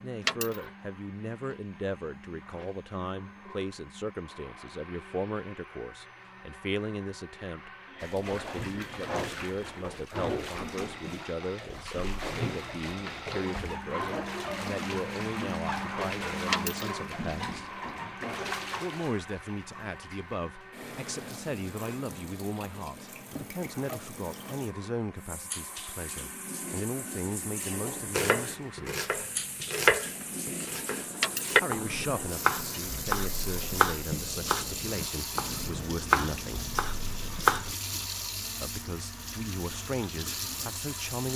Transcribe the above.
Nay, further, have you never endeavored to recall the time, place, and circumstances of your former intercourse, and failing in this attempt, have almost believed that our spirits must have held converse with each other in some state of being inferior to the present, and that you are only now occupied in reminiscence of the past? What more is there for me to add to the above, except to tell you that I love you with all my heart? The Count never forgot any of his own capacities for pleasure, and in all things made the most of his own resources. Harry was sharp enough to see that any assertion made under such a stipulation was worse than nothing. But because we who are strangers have so charming